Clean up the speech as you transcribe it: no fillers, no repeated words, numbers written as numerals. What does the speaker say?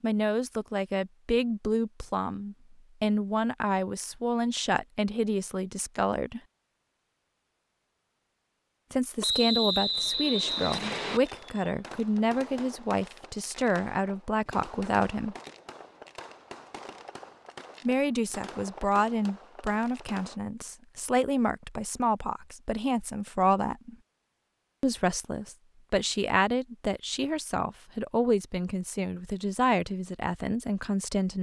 My nose looked like a big blue plum, and one eye was swollen shut and hideously discolored. Since the scandal about the Swedish girl, Wick Cutter could never get his wife to stir out of Black Hawk without him. Mary Dusak was broad and brown of countenance, slightly marked by smallpox, but handsome for all that. She was restless, but she added that she herself had always been consumed with a desire to visit Athens and Constantinople.